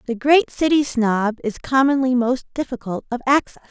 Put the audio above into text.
The Great City Snob is commonly most difficult of access.